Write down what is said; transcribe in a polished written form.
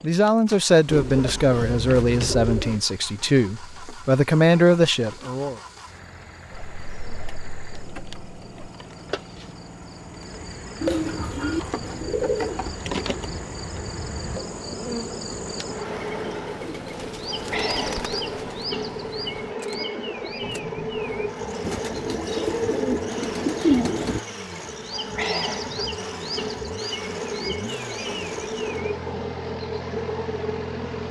These islands are said to have been discovered as early as 1762 by the commander of the ship Aurora.